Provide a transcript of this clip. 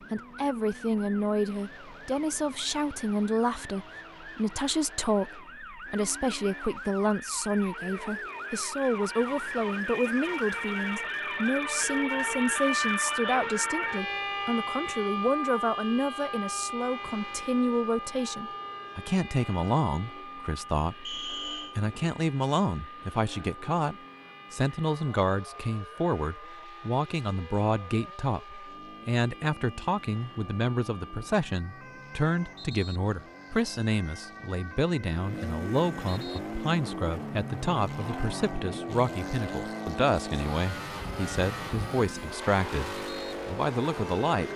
and everything annoyed her. Denisov's shouting and laughter, Natasha's talk, and especially a quick glance Sonia gave her. His soul was overflowing, but with mingled feelings. No single sensation stood out distinctly. On the contrary, one drove out another in a slow, continual rotation. I can't take him along, Chris thought, and I can't leave him alone if I should get caught. Sentinels and guards came forward, walking on the broad gate top, and after talking with the members of the procession, turned to give an order. Chris and Amos lay belly down in a low clump of pine scrub at the top of the precipitous rocky pinnacle. "At dusk, anyway," he said, his voice abstracted. "By the look of the light,